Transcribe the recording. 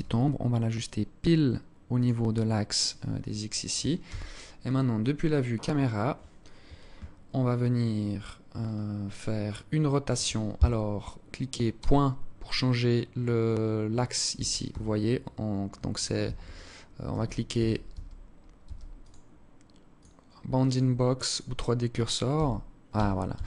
tombe, on va l'ajuster pile au niveau de l'axe des X ici. Et maintenant, depuis la vue caméra, on va venir faire une rotation. Alors, cliquez point pour changer l'axe ici. Vous voyez, donc c'est, on va cliquer Bounding Box ou 3D Cursor. Ah voilà.